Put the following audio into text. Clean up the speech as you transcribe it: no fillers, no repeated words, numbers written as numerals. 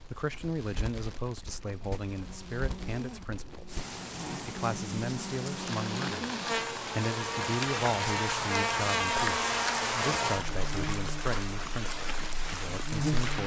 The Christian religion is opposed to slaveholding in its spirit and its principles. It classes men stealers among murderers, and it is the duty of all who wish to reach God in peace to discharge that duty in spreading these principles, as well as to sing for